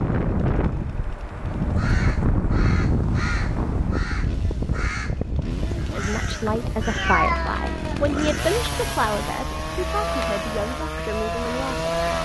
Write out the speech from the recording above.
As much light as a firefly. When he had finished the flower bed, he talked with her the young doctor moving in the office.